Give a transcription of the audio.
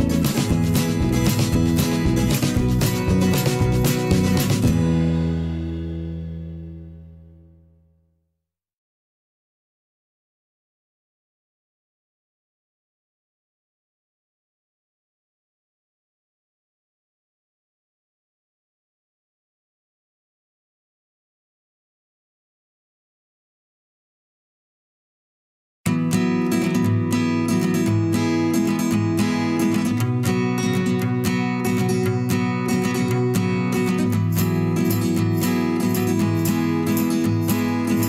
(no speech)